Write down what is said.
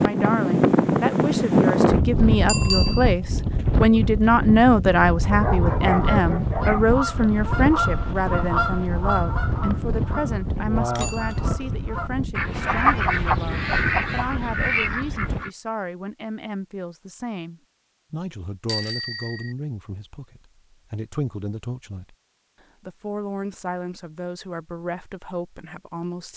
My darling, that wish of yours to give me up your place, when you did not know that I was happy with M.M., arose from your friendship rather than from your love, and for the present I must be glad to see that your friendship is stronger than your love, but I have every reason to be sorry when M.M. feels the same. Nigel had drawn a little golden ring from his pocket, and it twinkled in the torchlight. The forlorn silence of those who are bereft of hope and have almost